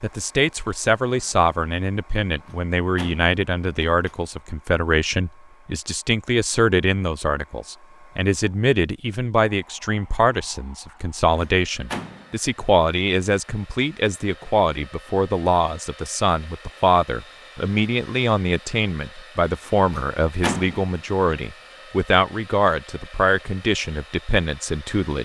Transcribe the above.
that the states were severally sovereign and independent when they were united under the Articles of Confederation is distinctly asserted in those articles, and is admitted even by the extreme partisans of consolidation. This equality is as complete as the equality before the laws of the Son with the Father, immediately on the attainment by the former of his legal majority, without regard to the prior condition of dependence and tutelage.